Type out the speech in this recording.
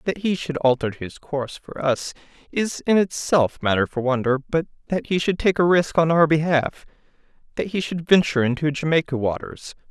That he should alter his course for us is in itself matter for wonder, but that he should take a risk on our behalf, that he should venture into Jamaica waters,